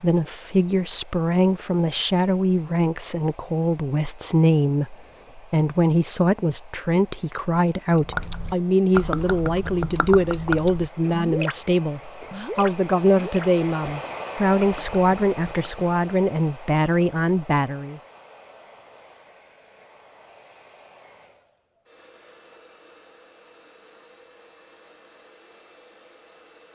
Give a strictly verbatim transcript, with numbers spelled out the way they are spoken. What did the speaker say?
Then a figure sprang from the shadowy ranks and called West's name. And when he saw it was Trent, he cried out, "I mean, he's a little likely to do it as the oldest man in the stable. How's the governor today, ma'am?" Crowding squadron after squadron and battery on battery.